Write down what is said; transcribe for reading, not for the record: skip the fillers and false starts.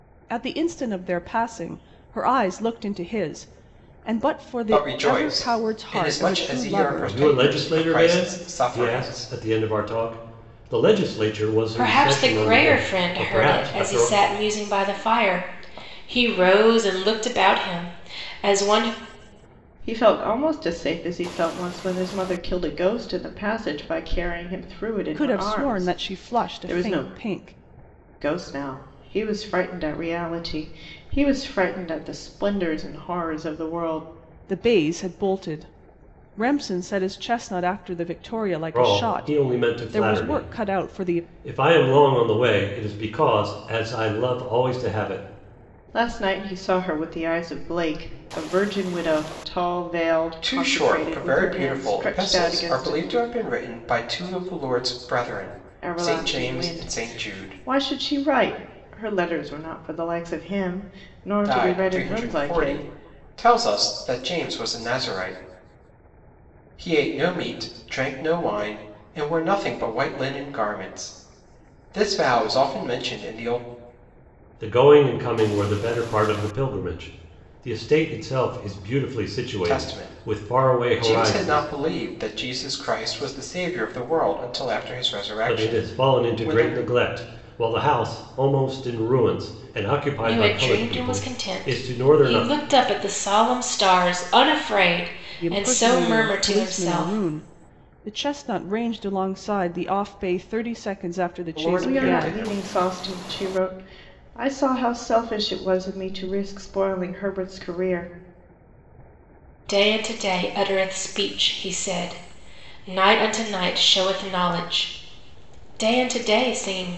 At the instant of their passing her eyes looked into his, and but for the ever-coward's heart of a true lover... You a legislator, man? He asked at the end of our talk. The legislature was... Perhaps the grayer friend heard it as he sat musing by the fire. He rose and looked about him, as one... He felt almost as safe as he felt once when his mother killed a ghost in the passage by carrying him through it in her arms. Could have sworn that she flushed a faint pink. Ghost now. He was frightened at reality. He was frightened at the splendors and horrors of the world. The bays had bolted. Remsen set his chestnut after the Victoria like a shot. He only meant to flatter me. There was work cut out for the... If I am long on the way, it is because, as I love always to have it. Last night he saw her with the eyes of Blake, a virgin widow, tall, veiled, too short, but very beautiful. Epistles are believed to have been written by two of the Lord's brethren, St. James and St. Jude. Why should she write? Her letters were not for the likes of him, nor to be read in rooms like his. Tells us that James was a Nazarite. He ate no meat, drank no wine, and wore nothing but white linen garments. This vow is often mentioned in the Old... The going and coming were the better part of the pilgrimage. The estate itself is beautifully situated, with faraway horizons. James had not believed that Jesus Christ was the Savior of the world until after his resurrection. But it has fallen into great neglect, while the house, almost in ruins and occupied by colored people, was content. Is to northern... He looked up at the solemn stars, unafraid, and so murmured to himself. The chestnut ranged alongside the off bay 30 seconds after the chase began. We are not leaving Sawston, she wrote. I saw how selfish it was of me to risk spoiling Herbert's career. Day unto day uttereth speech, he said. Night unto night showeth knowledge. Day unto day singing